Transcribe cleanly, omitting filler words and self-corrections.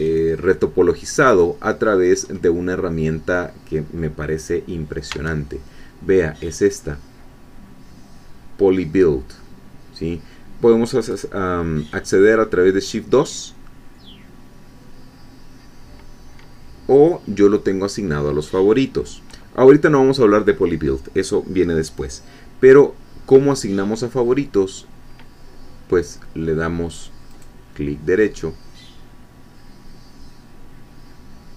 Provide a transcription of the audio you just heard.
retopologizado a través de una herramienta que me parece impresionante. Vea, es esta, Polybuild, ¿sí? Podemos acceder a través de Shift 2 o yo lo tengo asignado a los favoritos. Ahorita no vamos a hablar de Polybuild, eso viene después, pero ¿cómo asignamos a favoritos? Pues le damos clic derecho